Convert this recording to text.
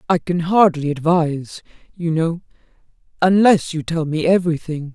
I can hardly advise, you know, unless you tell me everything.